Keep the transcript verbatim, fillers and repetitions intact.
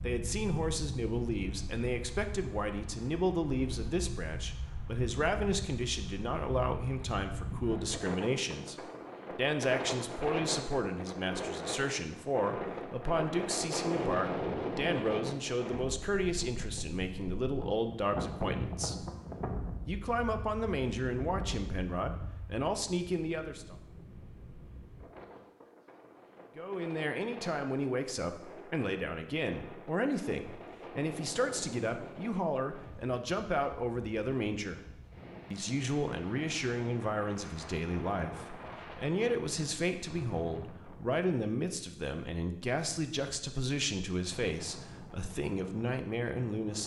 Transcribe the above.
They had seen horses nibble leaves, and they expected Whitey to nibble the leaves of this branch, but his ravenous condition did not allow him time for cool discriminations. Dan's actions poorly supported his master's assertion, for, upon Duke ceasing to bark, Dan rose and showed the most courteous interest in making the little old dog's acquaintance. "You climb up on the manger and watch him, Penrod, and I'll sneak in the other stall. Go in there any time when he wakes up, and lay down again, or anything. And if he starts to get up, you holler, and I'll jump out over the other manger." These usual and reassuring environs of his daily life. And yet it was his fate to behold, right in the midst of them and in ghastly juxtaposition to his face, a thing of nightmare and lunacy.